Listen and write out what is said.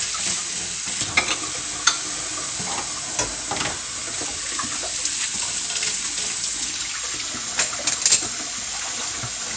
(no speech)